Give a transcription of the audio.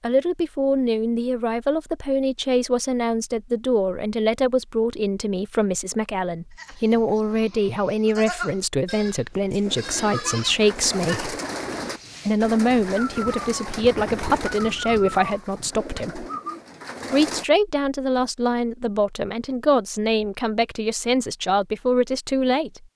A little before noon, the arrival of the pony chaise was announced at the door, and a letter was brought in to me from Mrs. McAllen. You know already how any reference to events at Gleninch excites and shakes me. In another moment, he would have disappeared like a puppet in a show if I had not stopped him. Read straight down to the last line at the bottom, and in God's name come back to your senses, child, before it is too late.